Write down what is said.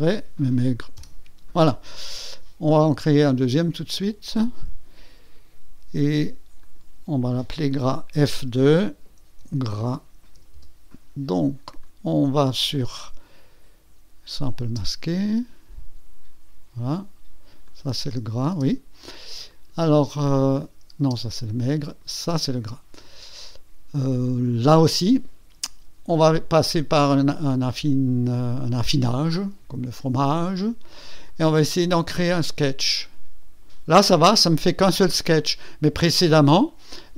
mais maigre. Voilà. On va en créer un deuxième tout de suite. Et on va l'appeler gras F2. Gras. Donc, on va sur sample masqué. Voilà. Ça, c'est le gras, oui. Alors, non, ça, c'est le maigre. Ça, c'est le gras. Là aussi, on va passer par un affinage, comme le fromage. Et on va essayer d'en créer un sketch. Là, ça va, ça me fait qu'un seul sketch. Mais précédemment,